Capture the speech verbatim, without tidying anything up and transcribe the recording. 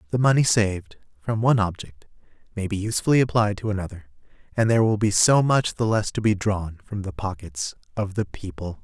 The money saved from one object may be usefully applied to another, and there will be so much the less to be drawn from the pockets of the people.